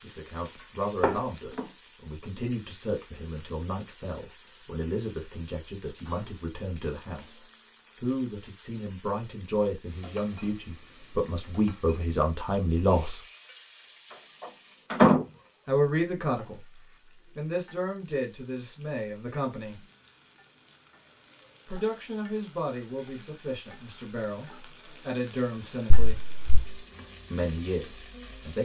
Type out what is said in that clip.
His account rather alarmed us, and we continued to search for him until night fell, when Elizabeth conjectured that he might have returned to the house. Who that had seen him bright and joyous in his young beauty but must weep over his untimely loss? I will read the codicil. And this Durham did to the dismay of the company. Production of his body will be sufficient, Mr. Barrow, added Durham cynically. Many years.